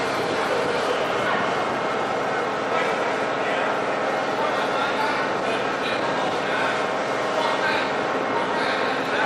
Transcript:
(no speech)